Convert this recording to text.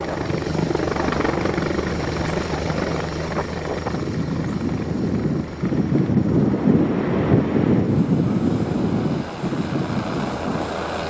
(no speech)